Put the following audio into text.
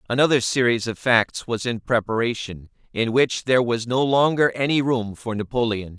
Another series of facts was in preparation, in which there was no longer any room for Napoleon.